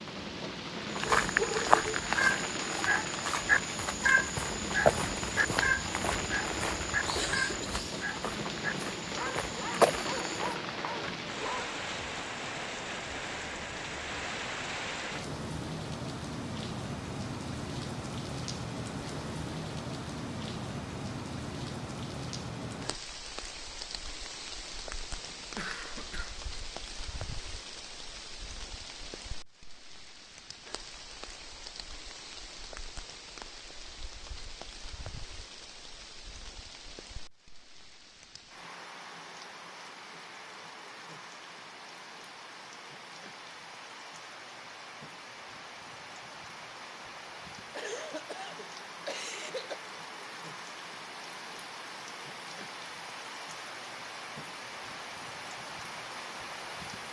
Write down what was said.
(no speech)